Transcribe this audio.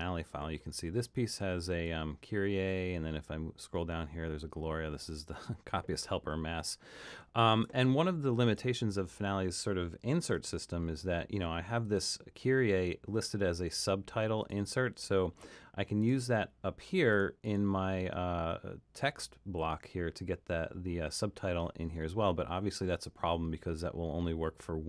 finale file, you can see this piece has a Kyrie, and then if I scroll down here, there's a Gloria. This is the copyist helper mass. And one of the limitations of Finale's sort of insert system is that, I have this Kyrie listed as a subtitle insert, so I can use that up here in my text block here to get the subtitle in here as well. But obviously that's a problem because that will only work for